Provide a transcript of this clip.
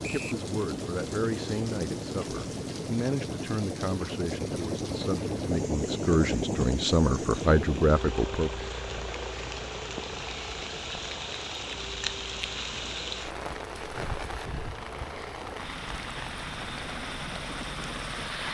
kept his word for that very same night at supper. He managed to turn the conversation towards the subject of making excursions during summer for hydrographical purposes.